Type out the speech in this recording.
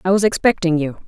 I was expecting you.